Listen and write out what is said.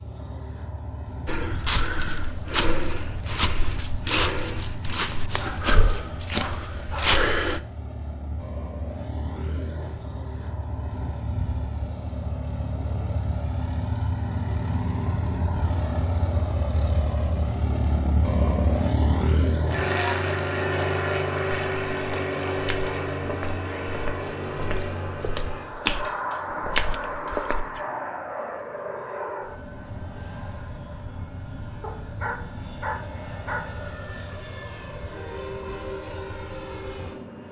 (no speech)